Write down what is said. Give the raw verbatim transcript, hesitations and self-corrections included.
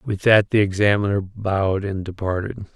With that, the examiner bowed and departed.